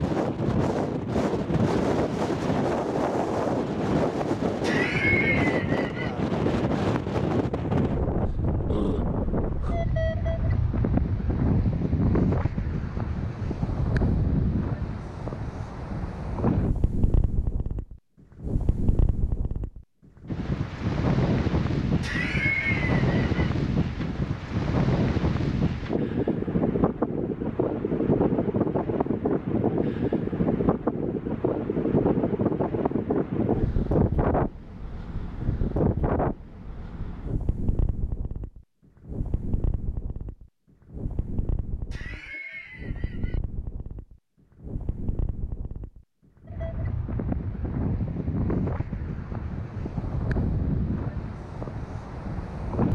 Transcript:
(no speech)